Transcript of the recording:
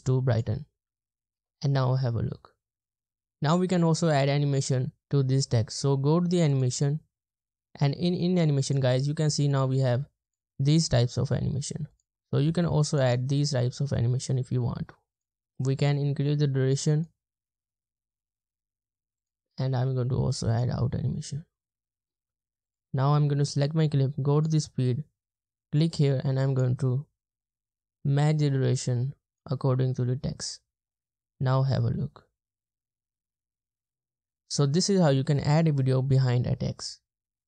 to brighten. And now have a look. Now we can also add animation to this text. So go to the animation, and in animation guys, you can see now we have these types of animation. So you can also add these types of animation if you want to. We can increase the duration, and I'm going to also add out animation. Now I'm going to select my clip, go to the speed, click here, and I'm going to match the duration according to the text. Now have a look. So this is how you can add a video behind a text.